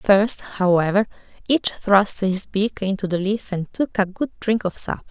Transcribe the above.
First, however, each thrusts his beak into the leaf and took a good drink of sap.